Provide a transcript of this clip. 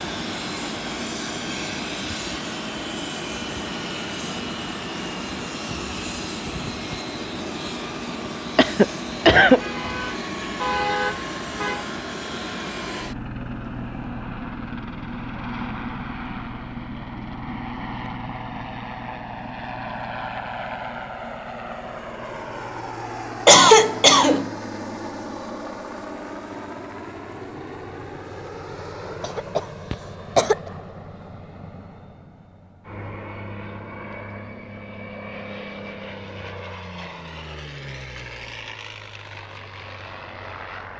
(no speech)